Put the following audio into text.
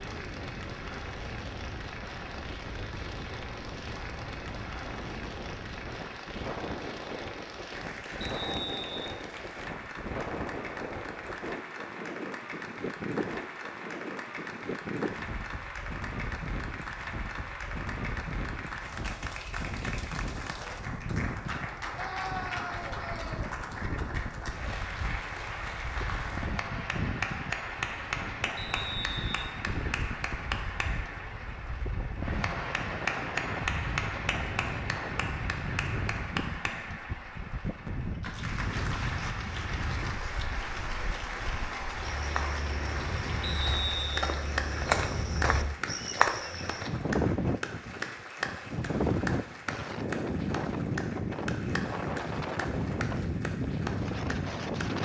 (no speech)